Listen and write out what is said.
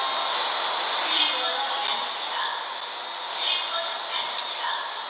(no speech)